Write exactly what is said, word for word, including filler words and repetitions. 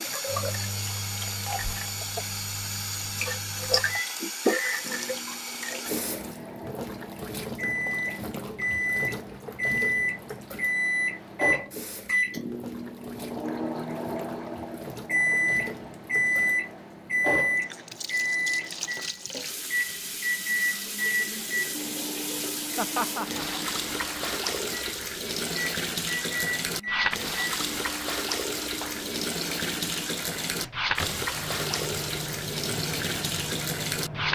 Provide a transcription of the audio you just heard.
(no speech)